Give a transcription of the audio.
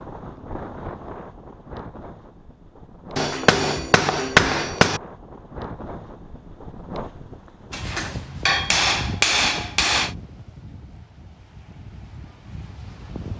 (no speech)